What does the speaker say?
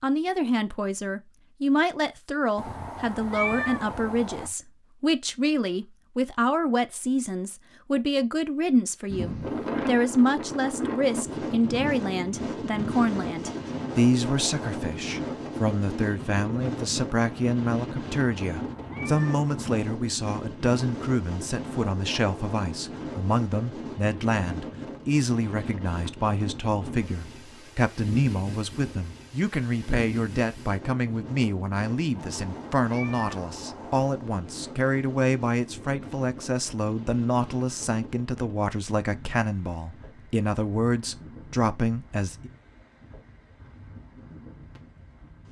On the other hand, Poyser, you might let Thurl have the lower and upper ridges, which really, with our wet seasons, would be a good riddance for you. There is much less risk in dairyland than cornland. These were suckerfish, from the third family of the Sabrachian Malacopterygii. Some moments later we saw a dozen crewmen set foot on the shelf of ice, among them Ned Land, easily recognized by his tall figure. Captain Nemo was with them. You can repay your debt by coming with me when I leave this infernal Nautilus. All at once, carried away by its frightful excess load, the Nautilus sank into the waters like a cannonball. In other words, dropping as